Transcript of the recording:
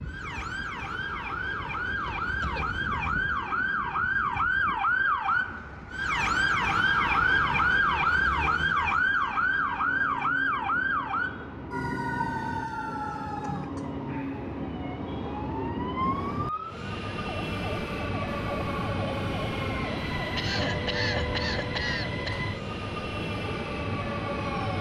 (no speech)